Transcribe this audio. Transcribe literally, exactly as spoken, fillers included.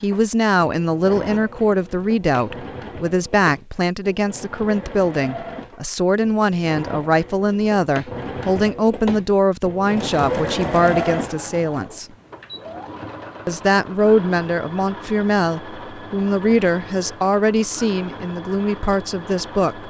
He was now in the little inner court of the redoubt, with his back planted against the Corinthe building, a sword in one hand, a rifle in the other, holding open the door of the wine shop which he barred against assailants. It was that road mender of Montfermeil whom the reader has already seen in the gloomy parts of this book.